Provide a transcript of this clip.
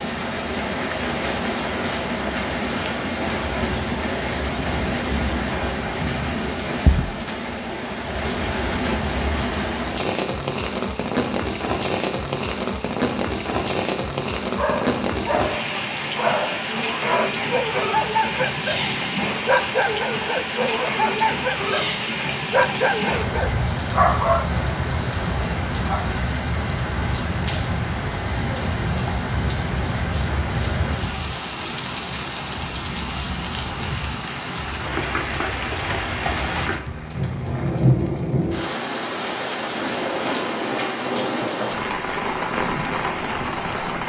(no speech)